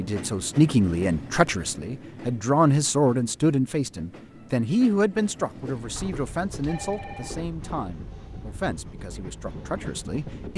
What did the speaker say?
did so sneakingly and treacherously, had drawn his sword and stood and faced him, then he who had been struck would have received offense and insult at the same time. Offense because he was struck treacherously,